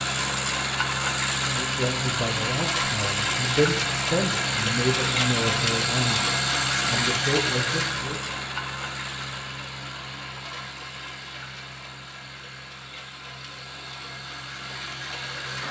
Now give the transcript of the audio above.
Well, we saw the last time, he didn't spend it on the naval and military armament, and the Great Lakes were